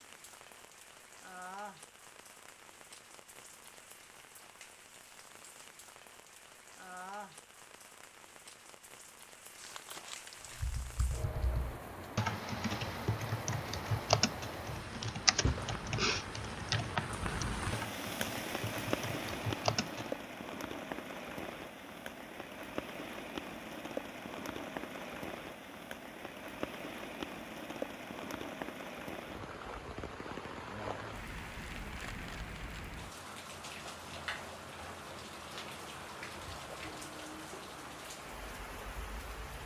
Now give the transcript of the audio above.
(no speech)